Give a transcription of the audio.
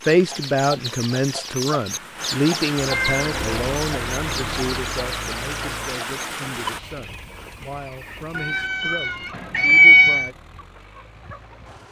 faced about and commenced to run, leaping in a panic alone and unpursued across the naked desert under the sun, while from his throat evil cried